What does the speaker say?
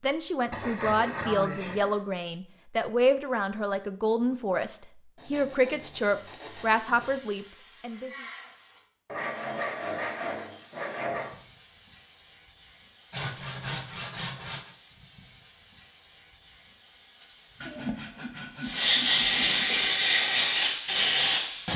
Then she went through broad fields of yellow grain that waved around her like a golden forest. Here crickets chirped, grasshoppers leaped, and busy...